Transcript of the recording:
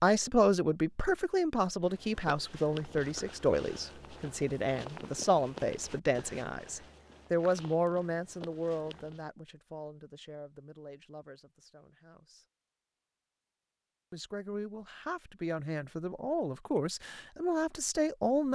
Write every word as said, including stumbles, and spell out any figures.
I suppose it would be perfectly impossible to keep house with only thirty-six doilies, conceded Anne, with a solemn face but dancing eyes. There was more romance in the world than that which had fallen to the share of the middle-aged lovers of the stone house. Miss Gregory will have to be on hand for them all, of course, and will have to stay all night.